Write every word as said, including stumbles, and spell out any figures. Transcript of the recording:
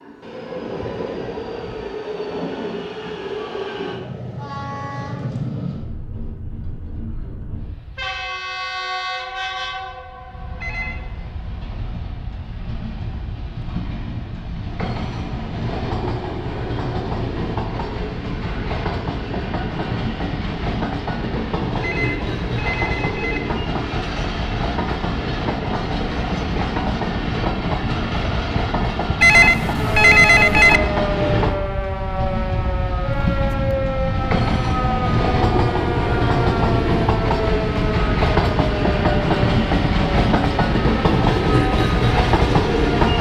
(no speech)